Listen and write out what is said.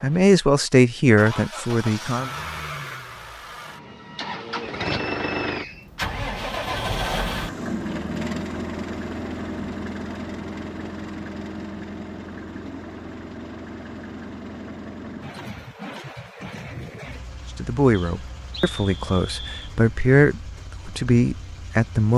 I may as well state here that for the to the buoy rope, carefully close, but appear to be at the moment